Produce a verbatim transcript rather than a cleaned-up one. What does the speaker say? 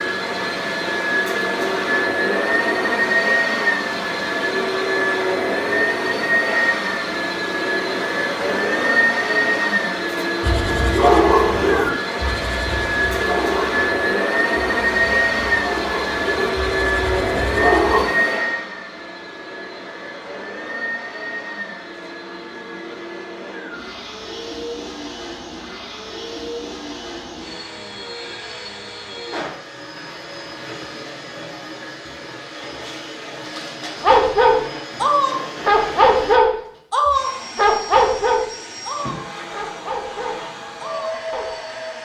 (no speech)